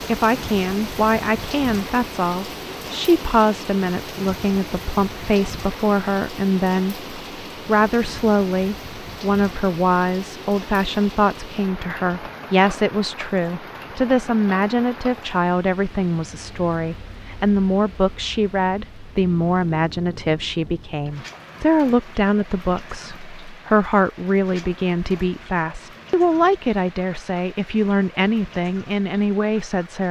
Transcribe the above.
If I can, why I can, that's all." She paused a minute, looking at the plump face before her, and then, rather slowly, one of her wise, old-fashioned thoughts came to her. Yes, it was true. To this imaginative child, everything was a story, and the more books she read, the more imaginative she became. Sarah looked down at the books. Her heart really began to beat fast. "You will like it, I dare say, if you learn anything in any way," said Sarah.